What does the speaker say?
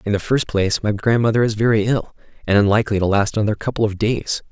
In the first place, my grandmother is very ill and unlikely to last another couple of days.